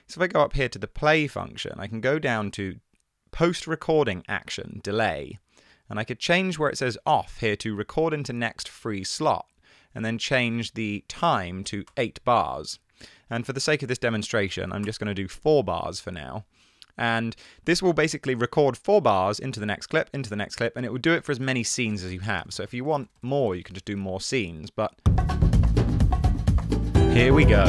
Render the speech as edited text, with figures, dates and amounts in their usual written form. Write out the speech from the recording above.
So if I go up here to the play function, I can go down to post-recording action, delay, and I could change where it says off here to record into next free slot, and then change the time to 8 bars. And for the sake of this demonstration, I'm just going to do 4 bars for now. And this will basically record 4 bars into the next clip, and it will do it for as many scenes as you have. So if you want more, you can just do more scenes, but here we go.